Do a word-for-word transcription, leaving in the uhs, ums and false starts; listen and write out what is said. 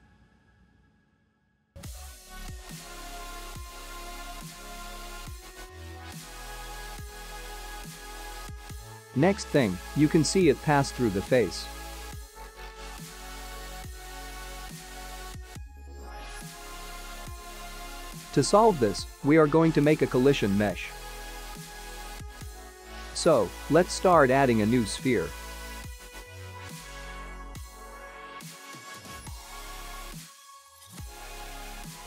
Next thing, you can see it pass through the face. To solve this, we are going to make a collision mesh. So, let's start adding a new sphere.